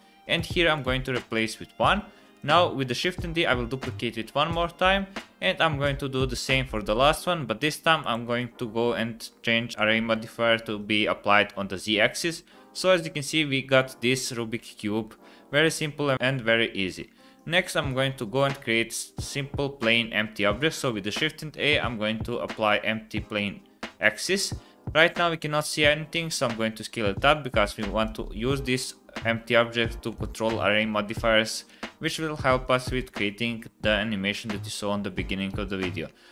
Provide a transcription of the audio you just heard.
and here I'm going to replace with 1. Now with the Shift and D I will duplicate it one more time, and I'm going to do the same for the last one, but this time I'm going to go and change array modifier to be applied on the Z-axis. So as you can see, we got this Rubik cube, very simple and very easy. Next I'm going to go and create simple plain empty object. So with the Shift and A I'm going to apply empty plain axis. Right now we cannot see anything, so I'm going to scale it up because we want to use this empty object to control array modifiers, which will help us with creating the animation that you saw on the beginning of the video.